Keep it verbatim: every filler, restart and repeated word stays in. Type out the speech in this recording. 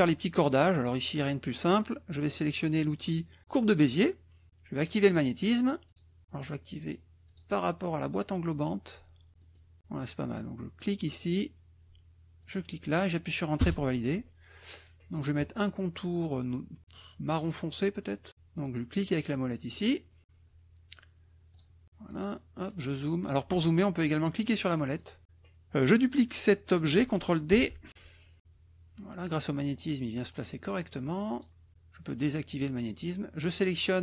faire les petits cordages. Alors ici rien de plus simple, je vais sélectionner l'outil courbe de Bézier, je vais activer le magnétisme, alors je vais activer par rapport à la boîte englobante, voilà c'est pas mal, donc je clique ici, je clique là et j'appuie sur entrée pour valider. Donc je vais mettre un contour marron foncé peut-être, donc je clique avec la molette ici, voilà, hop, je zoome. Alors pour zoomer on peut également cliquer sur la molette, euh, je duplique cet objet, contrôle D, voilà, grâce au magnétisme il vient se placer correctement, je peux désactiver le magnétisme, je sélectionne